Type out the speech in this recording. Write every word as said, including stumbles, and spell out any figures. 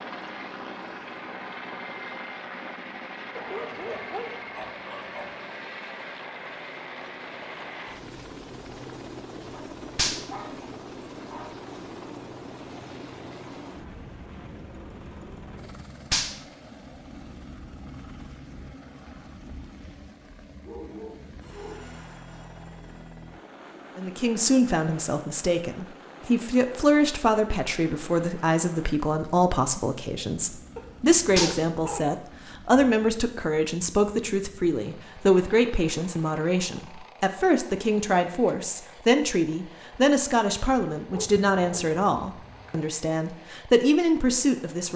And the king soon found himself mistaken. He flourished Father Petri before the eyes of the people on all possible occasions. This great example set, other members took courage and spoke the truth freely, though with great patience and moderation. At first the king tried force, then treaty, then a Scottish parliament which did not answer at all. Understand that even in pursuit of this